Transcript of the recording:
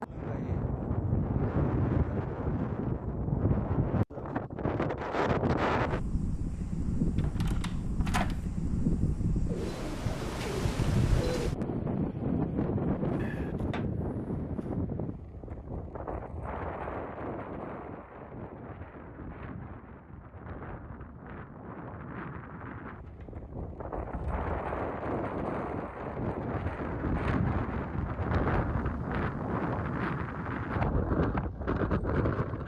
(no speech)